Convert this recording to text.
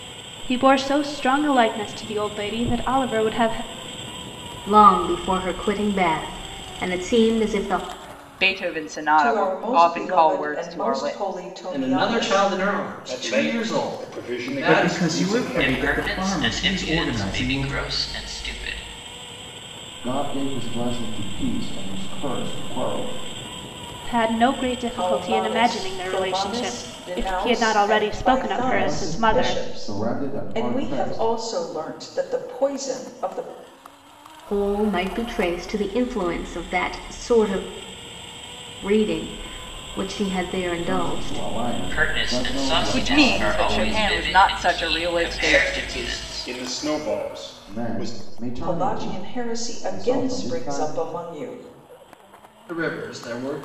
He bore so strong a likeness to the old lady that Oliver would have long before her quitting Bath, and it seemed as if the Beethoven sonata often call words to our lips. And another child in her arms, 2 years old. But because you live here, impertinence and impudence may be gross and stupid. God gave his blessing to peace and his curse to quarrel. Had no great difficulty in imagining their relationship, if he had not already spoken of her as his mother. And we have also learnt that the poison of the whole might be traced to the influence of that sort of reading which she had there indulged. Pertness and sauciness which means that Chopin was not such a realistic in the snowballs. Pelagian heresy again springs up among you. The rivers, there were